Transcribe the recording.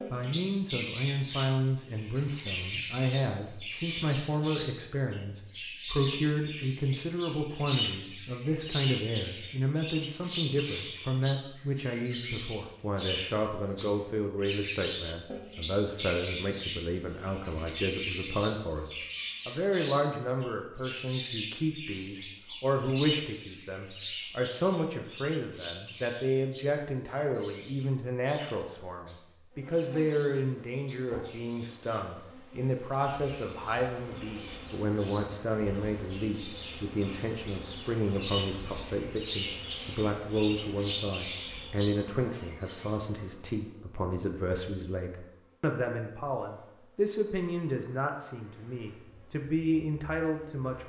By means of iron filings and brimstone, I have, since my former experiments, procured a considerable quantity of this kind of air in a method something different from that which I used before. Why, they're sharper than a Goldfield real estate man, and those fellows make you believe an alkali desert was a pine forest. A very large number of persons who keep bees, or who wish to keep them, are so much afraid of them that they object entirely even to natural swarming, because they are in danger of being stung in the process of hiving the bees. But when the white stallion made the leap with the intention of springing upon his prostrate victim, the black rolled to one side, and in a twinkling had fastened his teeth upon his adversary's leg. One of them in pollen. This opinion does not seem to me to be entitled to much